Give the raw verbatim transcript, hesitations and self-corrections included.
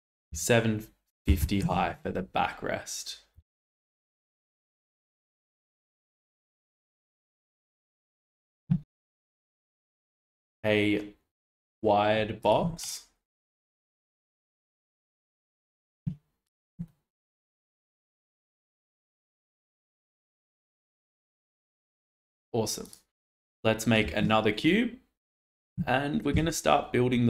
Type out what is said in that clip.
seven fifty high for the backrest. A wide box. Awesome. Let's make another cube and we're going to start building the